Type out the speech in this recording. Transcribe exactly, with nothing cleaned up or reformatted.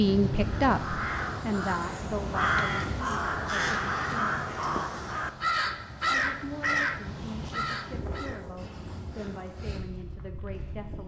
being picked up, and that the weapon I was more likely to make such a trip parallel than by sailing into the great desolate